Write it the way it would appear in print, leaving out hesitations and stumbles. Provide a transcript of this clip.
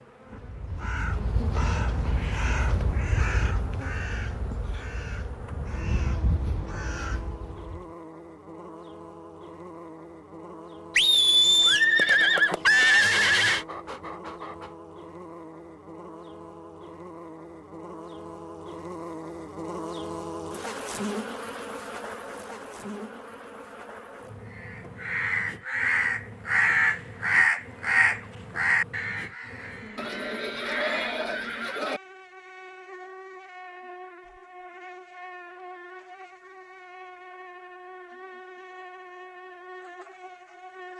(no speech)